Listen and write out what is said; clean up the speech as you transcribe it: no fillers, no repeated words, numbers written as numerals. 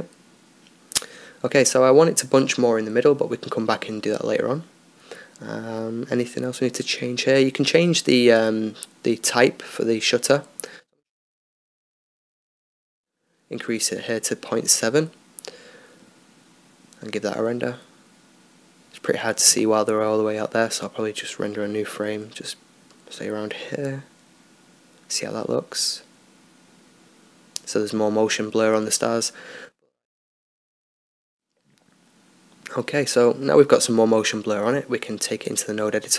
Okay, so I want it to bunch more in the middle, but we can come back and do that later on. Anything else we need to change here? You can change the type for the shutter. Increase it here to 0.7 and give that a render. It's pretty hard to see while they're all the way out there, so I'll probably just render a new frame, just say around here. See how that looks. So there's more motion blur on the stars. Okay, so now we've got some more motion blur on it, we can take it into the node editor